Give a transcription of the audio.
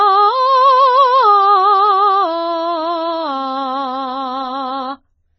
(no speech)